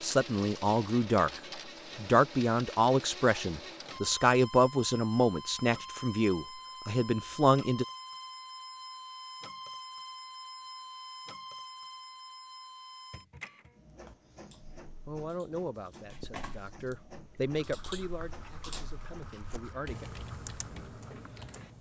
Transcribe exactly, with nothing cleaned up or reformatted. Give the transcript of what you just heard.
Suddenly all grew dark, dark beyond all expression. The sky above was in a moment snatched from view. I had been flung into Oh, I don't know about that, said the doctor. They make up pretty large packages of pemmican for the Arctic.